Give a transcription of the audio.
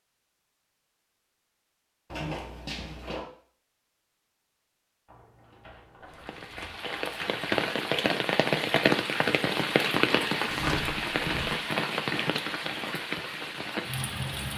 (no speech)